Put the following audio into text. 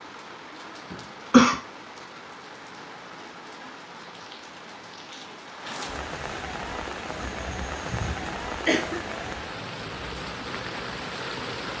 (no speech)